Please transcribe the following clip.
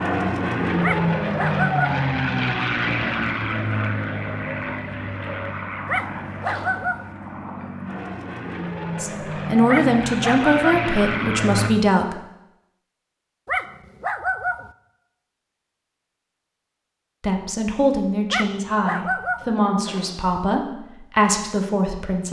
and order them to jump over a pit which must be dug. Steps and holding their chins high. The monsters, Papa? Asked the fourth princess.